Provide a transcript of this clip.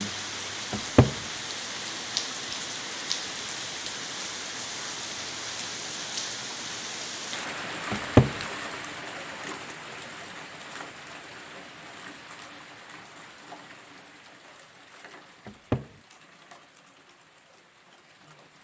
(no speech)